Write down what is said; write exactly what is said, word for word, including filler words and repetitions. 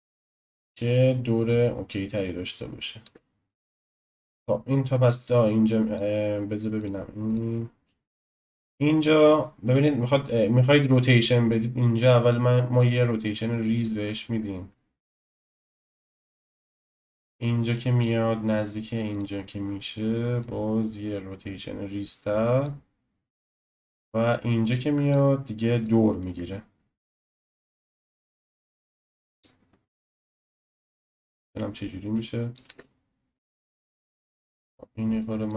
که دور اوکی تری داشته باشه. خب این تا پس دا اینجا بذار ببینم این اینجا ببینید میخواد میخواید روتیشن بدید اینجا. اول من ما یه روتیشن ریز بهش میدیم. اینجا که میاد نزدیک اینجا که میشه باز یه روتیشن ریزتر و اینجا که میاد دیگه دور میگیره. ببینم چجوری میشه. این کار